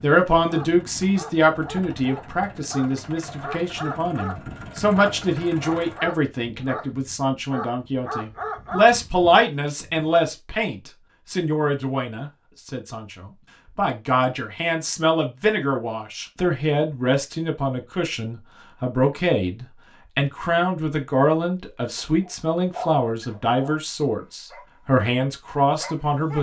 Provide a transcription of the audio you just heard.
Thereupon the Duke seized the opportunity of practicing this mystification upon him. So much did he enjoy everything connected with Sancho and Don Quixote. Less politeness and less paint, Senora Duena, said Sancho. By God, your hands smell of vinegar wash. Their head resting upon a cushion of brocade, and crowned with a garland of sweet-smelling flowers of divers sorts, her hands crossed upon her bosom.